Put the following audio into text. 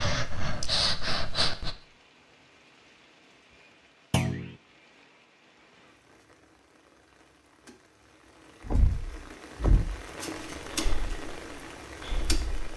(no speech)